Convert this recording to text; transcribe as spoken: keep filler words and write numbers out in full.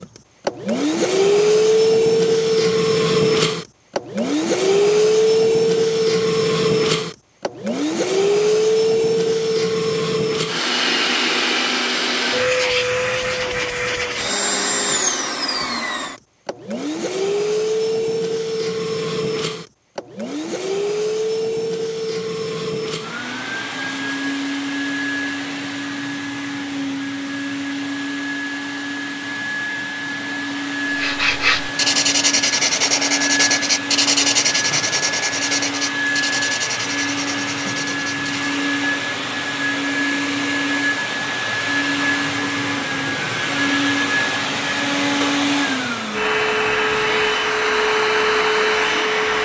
(no speech)